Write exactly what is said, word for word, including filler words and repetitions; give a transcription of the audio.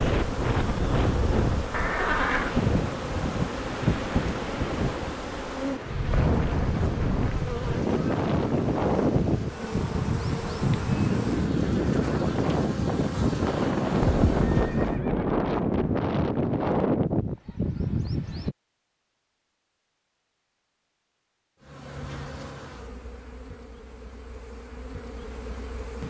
(no speech)